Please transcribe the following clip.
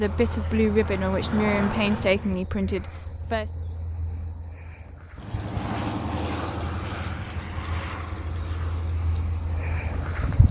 The bit of blue ribbon on which Miriam painstakingly printed first.